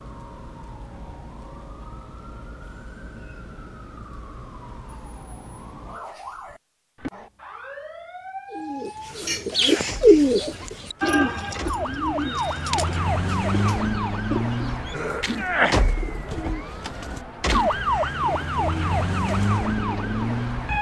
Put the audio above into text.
(no speech)